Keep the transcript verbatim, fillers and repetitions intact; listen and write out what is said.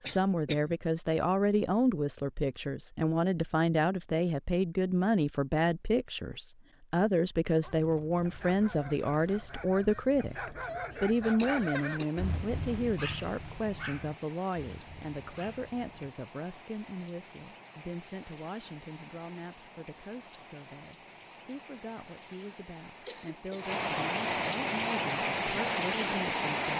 Some were there because they already owned Whistler Pictures and wanted to find out if they had paid good money for bad pictures. Others because they were warm friends of the artist or the critic. But even more men and women went to hear the sharp questions of the lawyers and the clever answers of Ruskin and Whistler. Then sent to Washington to draw maps for the Coast Survey, he forgot what he was about and filled up the nice white margins of pert little dancing